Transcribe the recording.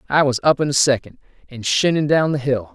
I was up in a second and shinning down the hill.